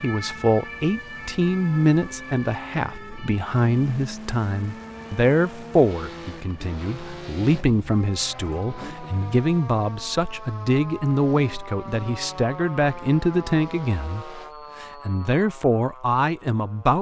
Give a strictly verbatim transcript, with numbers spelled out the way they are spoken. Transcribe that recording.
He was full eighteen minutes and a half behind his time. Therefore, he continued, leaping from his stool and giving Bob such a dig in the waistcoat that he staggered back into the tank again, and therefore I am about